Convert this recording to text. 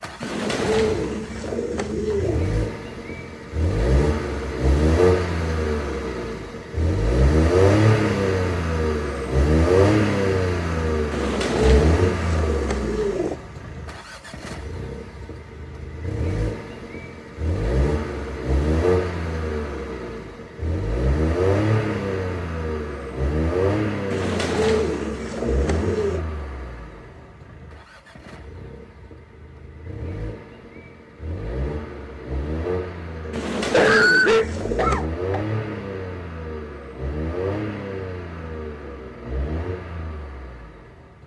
(no speech)